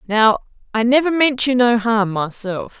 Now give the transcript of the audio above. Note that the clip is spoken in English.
Now, I never meant you no harm myself.